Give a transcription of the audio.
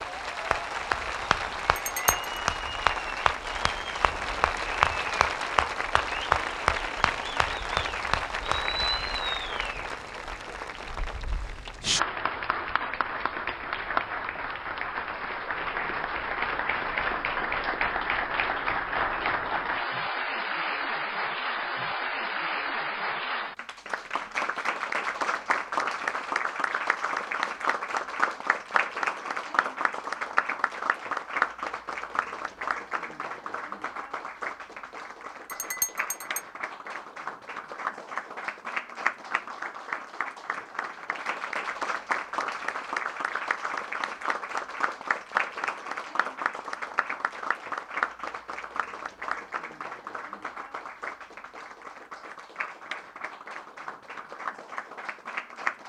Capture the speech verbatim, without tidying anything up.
(no speech)